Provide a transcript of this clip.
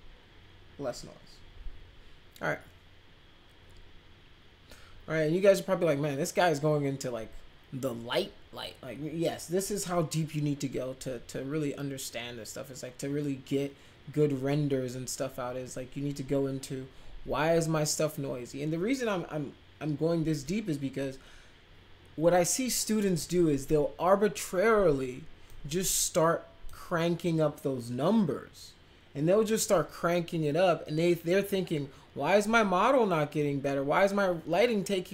less noise. All right. All right, and you guys are probably like, man, this guy is going into like the light. Like yes, this is how deep you need to go to really understand this stuff. It's like to really get good renders and stuff out is like you need to go into why is my stuff noisy. And the reason I'm going this deep is because what I see students do is they'll arbitrarily just start cranking up those numbers, and they'll just start cranking it up, and they're thinking, why is my model not getting better? Why is my lighting taking